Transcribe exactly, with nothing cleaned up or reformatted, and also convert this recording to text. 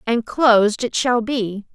and closed it shall be.